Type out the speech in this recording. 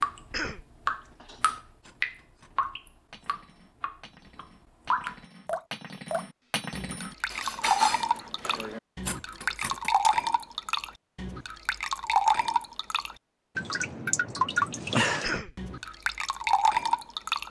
(no speech)